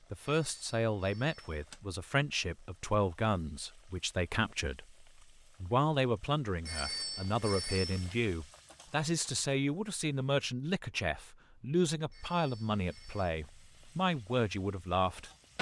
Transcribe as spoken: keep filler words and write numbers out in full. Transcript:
The first sail they met with was a French ship of twelve guns, which they captured. And while they were plundering her, another appeared in view. That is to say, you would have seen the merchant Likhachef losing a pile of money at play. My word, you would have laughed.